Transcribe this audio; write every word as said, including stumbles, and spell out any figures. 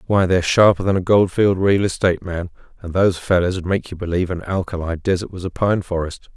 Why, they're sharper than a Goldfield real estate man, and those fellas would make you believe an alkali desert was a pine forest.